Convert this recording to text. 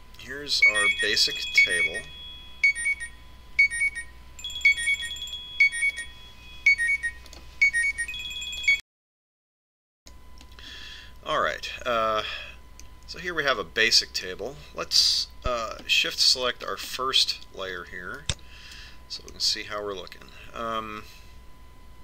Here's our basic table. Alright, so here we have a basic table. Let's shift select our first layer here so we can see how we're looking.